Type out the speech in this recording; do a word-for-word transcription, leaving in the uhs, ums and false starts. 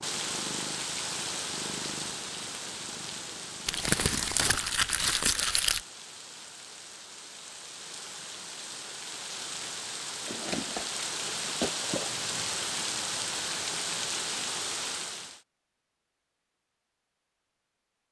(no speech)